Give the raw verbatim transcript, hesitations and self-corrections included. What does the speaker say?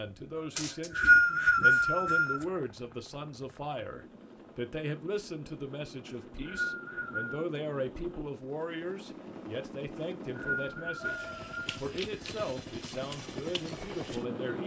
to those who sent you, and tell them the words of the sons of fire, that they have listened to the message of peace, and though they are a people of warriors, yet they thanked him for that message. For in itself it sounds good and beautiful in their